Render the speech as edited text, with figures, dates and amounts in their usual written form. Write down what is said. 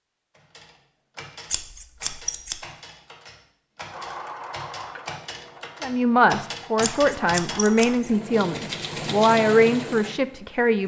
this time you must for a short time remain in concealment while I arrange for a ship to carry you